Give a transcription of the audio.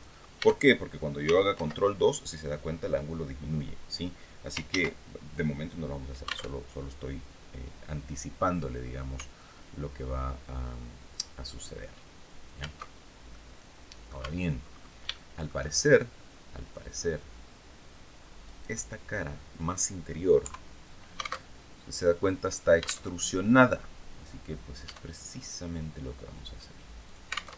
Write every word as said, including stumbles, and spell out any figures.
¿Por qué? Porque cuando yo haga control dos, si se da cuenta, el ángulo disminuye, ¿sí? Así que de momento no lo vamos a hacer, solo, solo estoy eh, anticipándole, digamos, lo que va a, a suceder, ¿ya? Ahora bien, al parecer, al parecer, esta cara más interior, si se da cuenta, está extrusionada. Así que pues es precisamente lo que vamos a hacer.